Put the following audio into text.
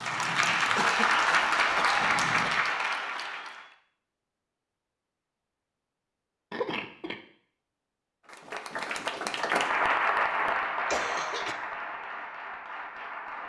(no speech)